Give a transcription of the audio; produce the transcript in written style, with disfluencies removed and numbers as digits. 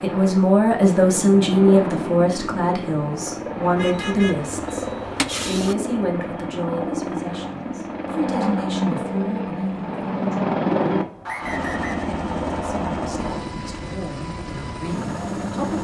It was more as though some genie of the forest-clad hills wandered through the mists, streaming as he went with the joy of his possessions. Every detonation before